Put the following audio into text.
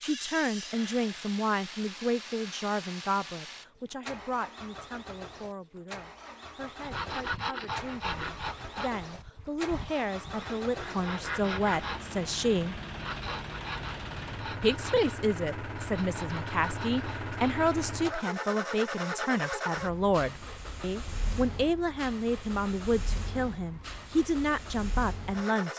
He turned and drank some wine from the great gold Jarvan goblet which I had brought from the temple of Boro Budor, her head quite covered in them. Then, the little hairs at her lip corners still wet, says she: "Pig's face, is it?" said Mrs. McCaskey, and hurled a stewpan full of bacon and turnips at her lord. When Abraham laid him on the wood to kill him, he did not jump up and lunge